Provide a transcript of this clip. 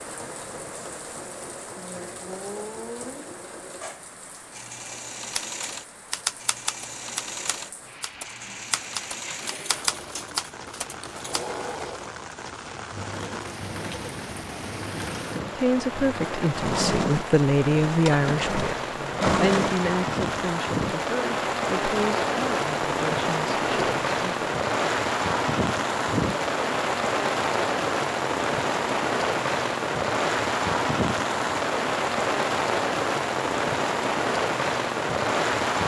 Contains a perfect intimacy with the lady of the Irish beer, and in any substantial preferred, it plays all applications